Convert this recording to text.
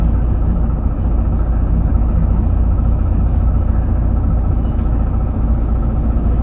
(no speech)